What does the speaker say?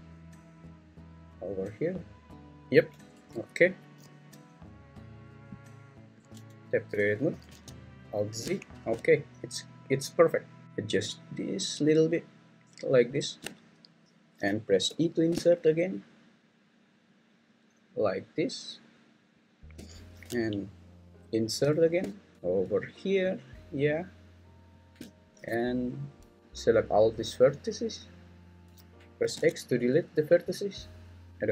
over here. Yep. Okay. Tap create mode. Alt Z. Okay, it's perfect. Adjust this little bit like this, and press E to insert again, like this, and insert again over here. Yeah, and select all these vertices. Press X to delete the vertices.